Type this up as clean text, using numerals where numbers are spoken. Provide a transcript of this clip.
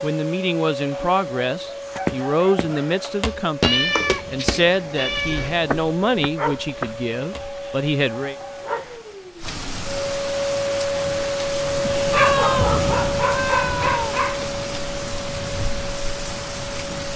When the meeting was in progress, he rose in the midst of the company and said that he had no money which he could give, but he had raised.